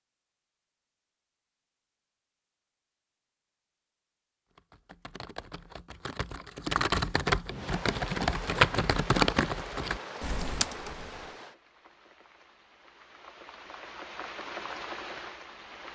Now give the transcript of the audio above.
(no speech)